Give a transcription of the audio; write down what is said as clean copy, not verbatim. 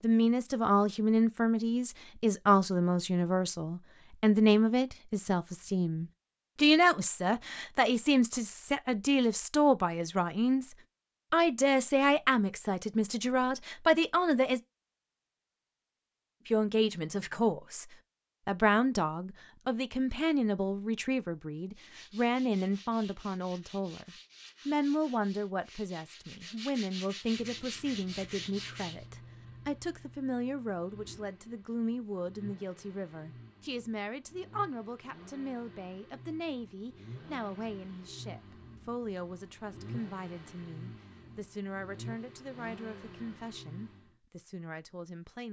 The meanest of all human infirmities is also the most universal, and the name of it is self-esteem. Do you notice, sir, that he seems to set a deal of store by his writings?" "I dare say I am excited, Mr. Gerard, by the honour that is—" "Your engagement, of course." A brown dog, of the companionable retriever breed, ran in and fawned upon old Toller. Men will wonder what possessed me. Women will think it a proceeding that did me credit. I took the familiar road which led to the gloomy wood and the guilty river. "She is married to the Honourable Captain Millbay, of the Navy, now away in his ship." Folio was a trust confided to me. The sooner I returned it to the writer of the confession, the sooner I told him plainly